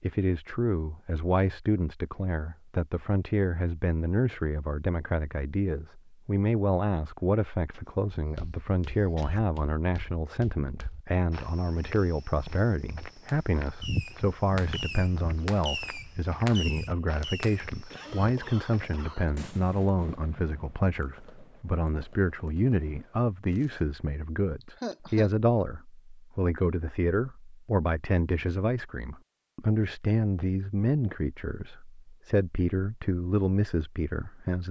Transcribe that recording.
If it is true, as wise students declare, that the frontier has been the nursery of our democratic ideas, we may well ask what effect the closing of the frontier will have on our national sentiment and on our material prosperity. Happiness, so far as it depends on wealth, is a harmony of gratifications. Wise consumption depends not alone on physical pleasures, but on the spiritual unity of the uses made of goods. He has $1. Will he go to the theater or buy 10 dishes of ice cream? Understand these men creatures, said Peter to little Mrs. Peter, as